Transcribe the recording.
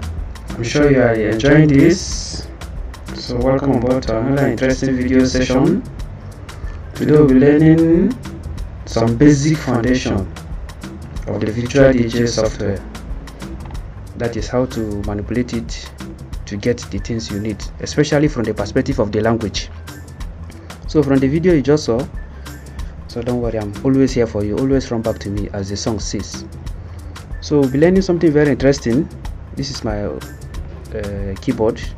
I'm sure you are enjoying this. So welcome aboard to another interesting video session. Today we'll be learning some basic foundation of the virtual DJ software. That is how to manipulate it to get the things you need, especially from the perspective of the language. So from the video you just saw, so don't worry, I'm always here for you. Always run back to me, as the song says. So we'll be learning something very interesting. This is my keyboard.